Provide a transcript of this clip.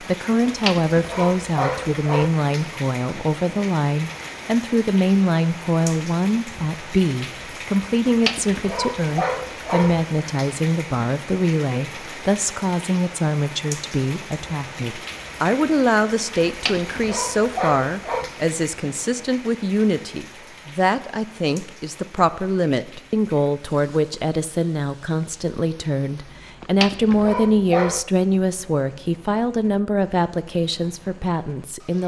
The current, however, flows out through the main line coil over the line and through the main line coil 1 at B, completing its circuit to earth and magnetizing the bar of the relay, thus causing its armature to be attracted. I would allow the state to increase so far as is consistent with unity. That, I think, is the proper limit. Goal toward which Edison now constantly turned, and after more than a year's strenuous work, he filed a number of applications for patents in the